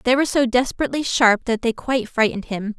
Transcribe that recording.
They were so desperately sharp that they quite frightened him.